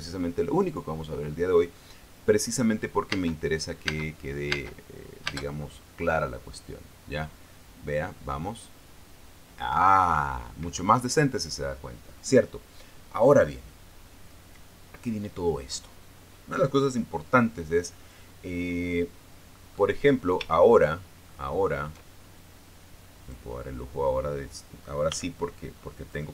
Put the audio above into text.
precisamente lo único que vamos a ver el día de hoy, precisamente porque me interesa que quede, digamos, clara la cuestión. ¿Ya? Vea, vamos. Mucho más decente si se da cuenta, ¿cierto? Ahora bien, ¿a qué viene todo esto? Una de las cosas importantes es, por ejemplo, ahora, me puedo dar el lujo ahora sí, porque tengo